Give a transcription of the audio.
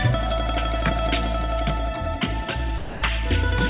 (no speech)